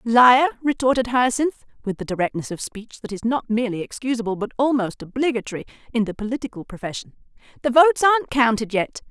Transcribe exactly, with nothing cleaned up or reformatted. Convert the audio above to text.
"Liar!" retorted Hyacinth, with the directness of speech that is not merely excusable but almost obligatory in the political profession. "The votes aren't counted yet.